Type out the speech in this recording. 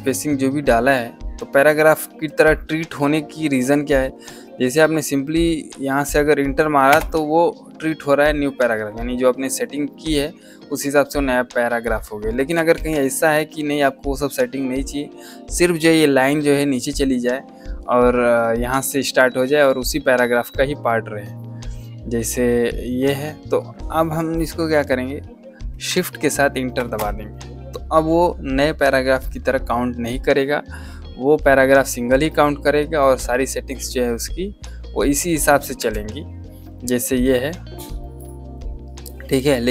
Spacing जो भी डाला है तो पैराग्राफ की तरह ट्रीट होने की रीज़न क्या है। जैसे आपने सिंपली यहाँ से अगर इंटर मारा तो वो ट्रीट हो रहा है न्यू पैराग्राफ, यानी जो आपने सेटिंग की है उस हिसाब से वो नया पैराग्राफ हो गया। लेकिन अगर कहीं ऐसा है कि नहीं, आपको वो सब सेटिंग नहीं चाहिए, सिर्फ जो ये लाइन जो है नीचे चली जाए और यहाँ से स्टार्ट हो जाए और उसी पैराग्राफ का ही पार्ट रहे, जैसे ये है, तो अब हम इसको क्या करेंगे, शिफ्ट के साथ इंटर दबा देंगे। तो अब वो नए पैराग्राफ की तरह काउंट नहीं करेगा, वो पैराग्राफ सिंगल ही काउंट करेगा और सारी सेटिंग्स जो है उसकी वो इसी हिसाब से चलेंगी जैसे ये है, ठीक है।